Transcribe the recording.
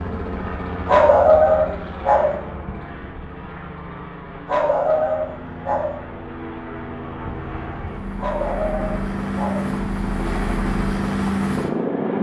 (no speech)